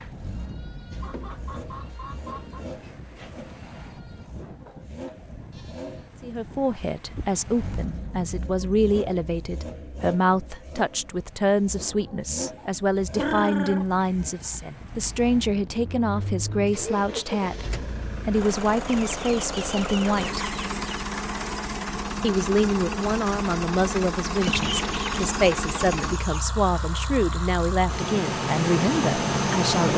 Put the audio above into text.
See her forehead as open as it was really elevated, her mouth touched with turns of sweetness, as well as defined in lines of scent. The stranger had taken off his grey slouched hat, and he was wiping his face with something white. He was leaning with one arm on the muzzle of his Winchester. His face had suddenly become suave and shrewd, and now he laughed again. And remember, I shall